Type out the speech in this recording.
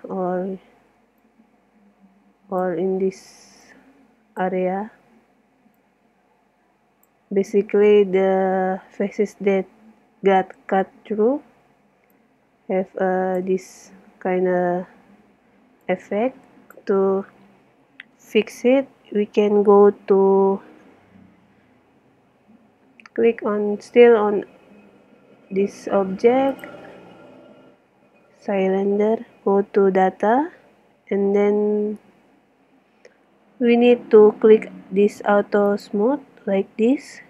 or in this area. Basically the faces that got cut through have this kind of effect. To fix it, we can go to click on this object, cylinder, go to data, and then we need to click this auto smooth like this.